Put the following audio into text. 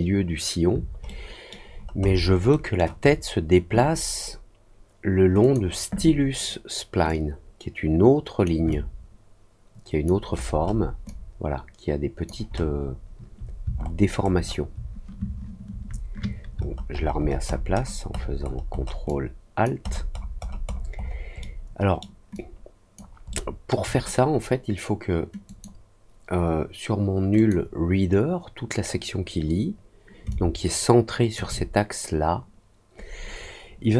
milieu du sillon, mais je veux que la tête se déplace le long de Stylus Spline, qui est une autre ligne, qui a une autre forme, voilà, qui a des petites déformations. Donc, je la remets à sa place en faisant CTRL-ALT. Alors, pour faire ça, en fait, il faut que sur mon nul reader, toute la section qui lit, donc qui est centrée sur cet axe-là, il va